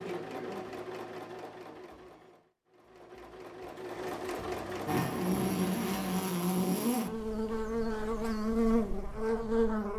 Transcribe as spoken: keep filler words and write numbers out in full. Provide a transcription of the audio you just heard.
(no speech)